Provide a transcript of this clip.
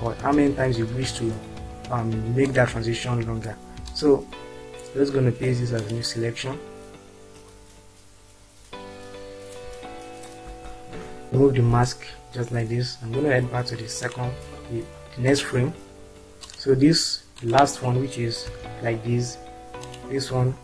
or how many times you wish to make that transition longer. So let's go to paste this as a new selection. Remove the mask just like this. I'm going to head back to the next frame. So this last one, which is like this one,